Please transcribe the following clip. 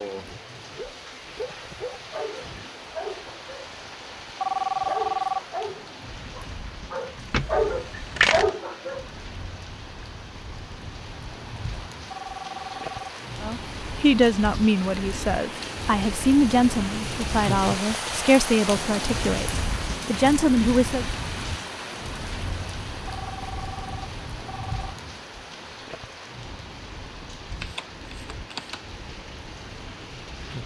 He does not mean what he says. I have seen the gentleman, replied Oliver, scarcely able to articulate. The gentleman who was so...